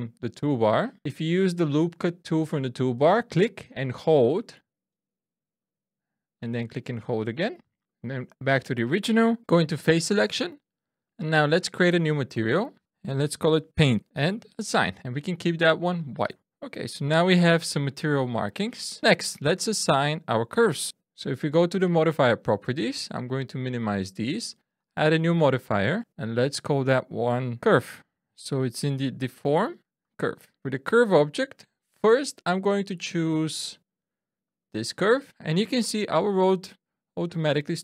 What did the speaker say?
the toolbar. If you use the loop cut tool from the toolbar, click and hold. And then click and hold again. And then back to the original. Go into face selection. And now let's create a new material. And let's call it paint and assign. And we can keep that one white. Okay, so now we have some material markings. Next, let's assign our curves. So if we go to the modifier properties, I'm going to minimize these. Add a new modifier. And let's call that one curve. So it's in the deform curve. For the curve object, first I'm going to choose this curve. And you can see our road automatically